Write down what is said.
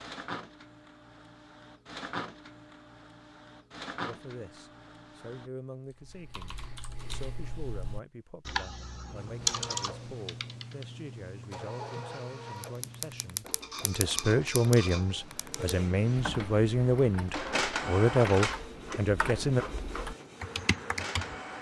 After this, so who among the Kosekin? The selfish ruler might be popular by making others poor. Their studios resolve themselves in joint session into spiritual mediums as a means of raising the wind, or the devil, and of getting the